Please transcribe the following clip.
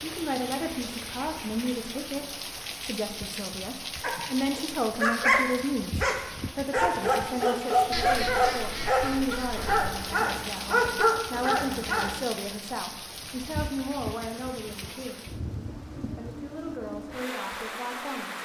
You can write a letter to Mrs. Carlton and read a ticket, suggested Sylvia, and then she told him of Peter's needs, that the president was sending ships to the Aid before, and the guard now listen to Sylvia herself, and tells me more what I know that you do. And the two little girls hurried off with black